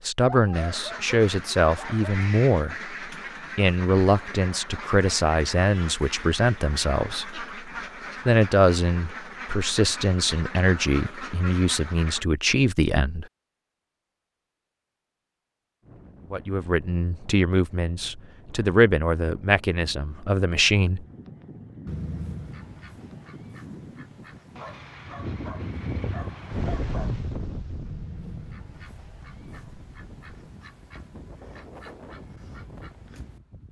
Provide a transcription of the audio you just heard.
Stubbornness shows itself even more in reluctance to criticize ends which present themselves than it does in persistence and energy in the use of means to achieve the end. What you have written to your movements, to the ribbon or the mechanism of the machine.